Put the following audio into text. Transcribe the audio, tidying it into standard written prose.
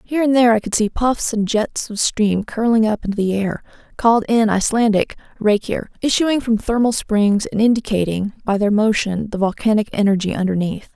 Here and there I could see puffs and jets of steam curling up into the air, called in Icelandic reykir, issuing from thermal springs and indicating, by their motion, the volcanic energy underneath.